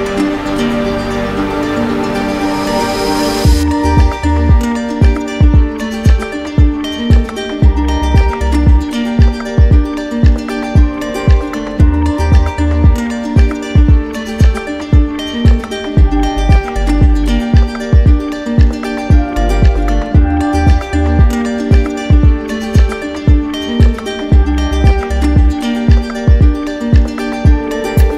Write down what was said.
(no speech)